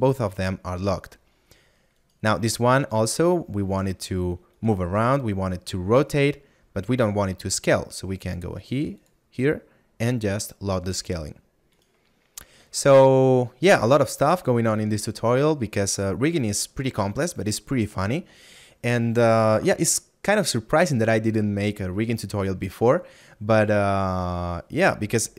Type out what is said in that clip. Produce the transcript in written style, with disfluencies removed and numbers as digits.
both of them are locked. Now this one also, we want it to move around, we want it to rotate, but we don't want it to scale. So we can go here and just lock the scaling. So yeah, a lot of stuff going on in this tutorial because rigging is pretty complex, but it's pretty funny. And yeah, it's kind of surprising that I didn't make a rigging tutorial before, but yeah, because